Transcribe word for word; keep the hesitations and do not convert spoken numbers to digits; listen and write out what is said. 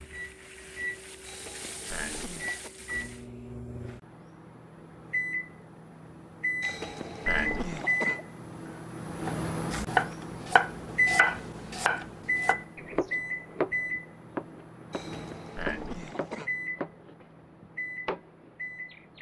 (no speech)